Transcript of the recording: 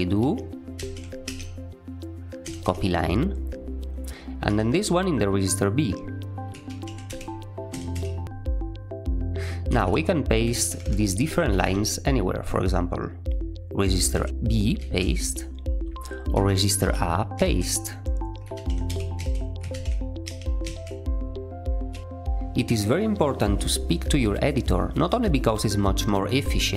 do copy line, and then this one in the register B. Now we can paste these different lines anywhere, for example, register B, paste, or register A, paste. It is very important to speak to your editor, not only because it's much more efficient,